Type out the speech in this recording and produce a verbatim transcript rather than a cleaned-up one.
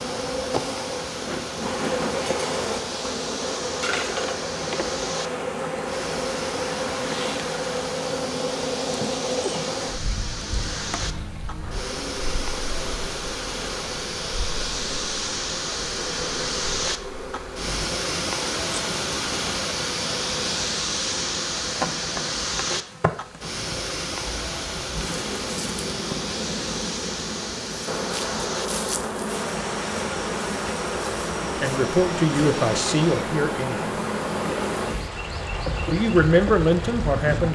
And report to you if I see or hear anything. Do you remember, Linton, what happened